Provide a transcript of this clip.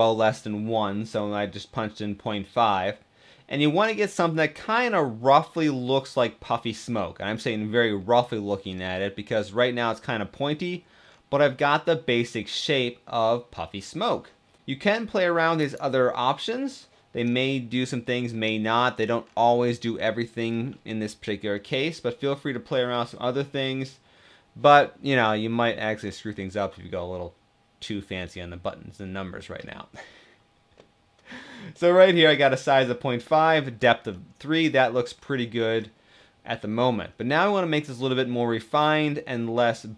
less than 1, so I just punched in 0.5. And you want to get something that kind of roughly looks like puffy smoke. And I'm saying very roughly looking at it because right now it's kind of pointy, but I've got the basic shape of puffy smoke. You can play around with these other options. They may do some things, may not. They don't always do everything in this particular case, but feel free to play around with some other things. But, you know, you might actually screw things up if you go a little too fancy on the buttons and numbers right now. So right here I got a size of 0.5, depth of 3. That looks pretty good at the moment. But now I want to make this a little bit more refined and less